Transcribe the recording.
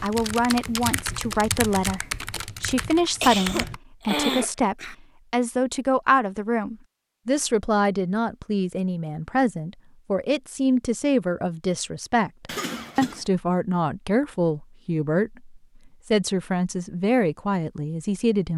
I will run at once to write the letter." She finished suddenly and took a step as though to go out of the room. This reply did not please any man present, for it seemed to savor of disrespect. "Next, if art not careful, Hubert," said Sir Francis very quietly as he seated himself